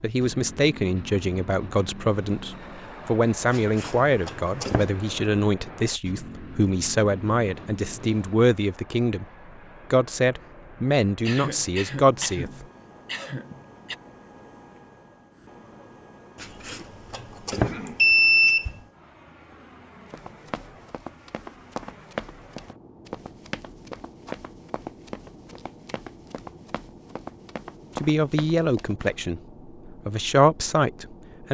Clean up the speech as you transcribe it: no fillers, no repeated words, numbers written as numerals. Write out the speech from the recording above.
But he was mistaken in judging about God's providence. For when Samuel inquired of God whether he should anoint this youth, whom he so admired and esteemed worthy of the kingdom, God said, "Men do not see as God seeth." To be of a yellow complexion, of a sharp sight,